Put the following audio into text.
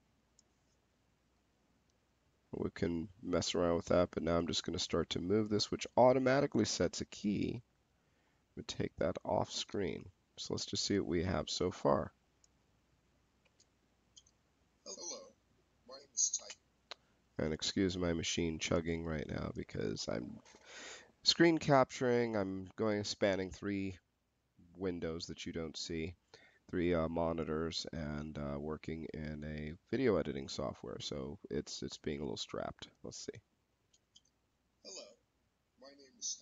We can mess around with that, but now I'm just going to start to move this, which automatically sets a key. We take that off screen. So let's just see what we have so far. Hello, my name is Titan. And excuse my machine chugging right now because I'm screen capturing. I'm spanning 3 windows that you don't see, 3 monitors, and working in a video editing software. So it's being a little strapped. Let's see.